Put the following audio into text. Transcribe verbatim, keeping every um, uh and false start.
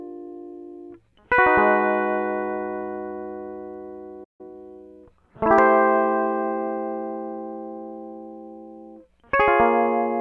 (no speech)